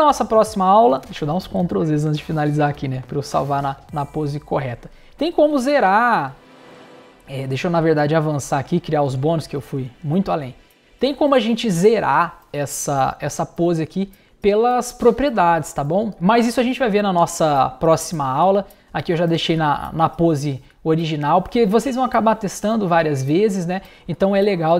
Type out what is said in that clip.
Nossa próxima aula, deixa eu dar uns Ctrl Z antes de finalizar aqui, né, para eu salvar na pose correta. Tem como zerar, deixa eu na verdade avançar aqui, criar os bônus que eu fui muito além. Tem como a gente zerar essa pose aqui pelas propriedades, tá bom? Mas isso a gente vai ver na nossa próxima aula. Aqui eu já deixei na pose original, porque vocês vão acabar testando várias vezes, né? Então é legal